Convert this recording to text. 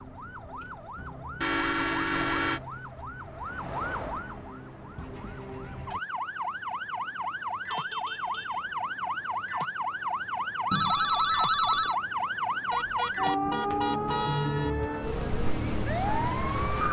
(no speech)